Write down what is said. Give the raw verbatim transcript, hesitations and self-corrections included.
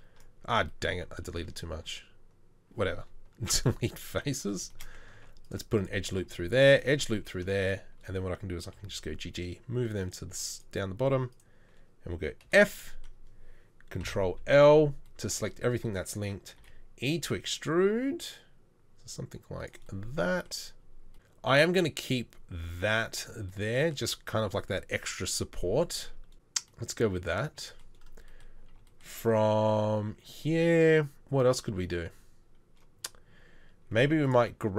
Ah, dang it. I deleted too much. Whatever. Delete faces. Let's put an edge loop through there, edge loop through there. And then what I can do is I can just go G G, move them to the, down the bottom. And we'll go F, Control L to select everything that's linked. E to extrude. So something like that. I am going to keep that there, just kind of like that extra support. Let's go with that. From here, what else could we do? Maybe we might grab